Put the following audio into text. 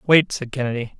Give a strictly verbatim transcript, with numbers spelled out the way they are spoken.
"Wait," said Kennedy.